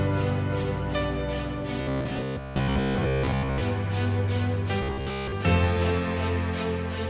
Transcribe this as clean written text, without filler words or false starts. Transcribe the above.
(no speech)